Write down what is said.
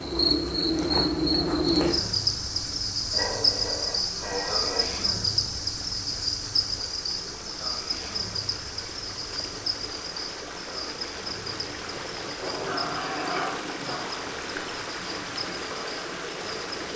(no speech)